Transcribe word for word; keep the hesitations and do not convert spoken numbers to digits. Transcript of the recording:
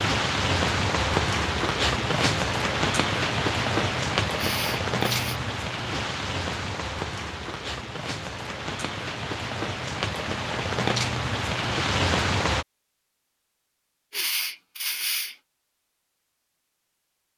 (no speech)